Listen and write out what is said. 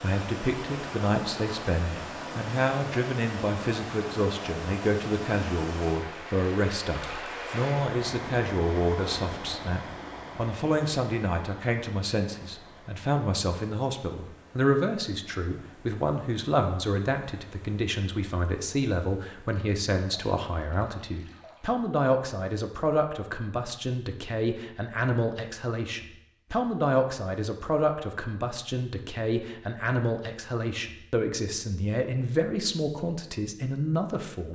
I have depicted the nights they spend, and how, driven in by physical exhaustion, they go to the casual ward for a "rest up." Nor is the casual ward a soft snap. On the following Sunday night I came to my senses and found myself in the hospital. The reverse is true with one whose lungs are adapted to the conditions we find at sea level when he ascends to a higher altitude. Carbon dioxide is a product of combustion, decay, and animal exhalation. Carbon dioxide is a product of combustion, decay, and animal exhalation, though it exists in the air in very small quantities in another form